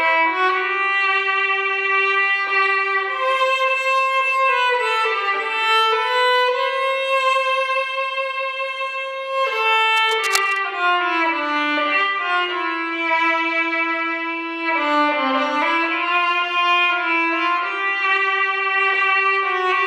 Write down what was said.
(no speech)